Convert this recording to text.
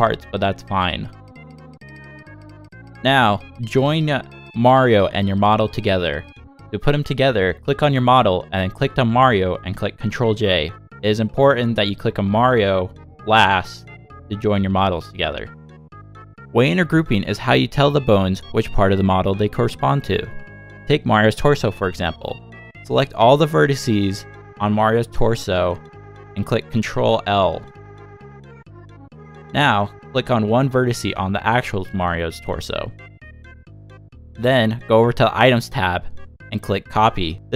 parts, but that's fine. Now, join Mario and your model together. To put them together, click on your model and then click on Mario and click Ctrl J. It is important that you click on Mario last to join your models together. Weighing or grouping is how you tell the bones which part of the model they correspond to. Take Mario's torso for example. Select all the vertices on Mario's torso and click Ctrl L. Now, click on one vertex on the actual Mario's torso. Then, go over to the Items tab and click Copy.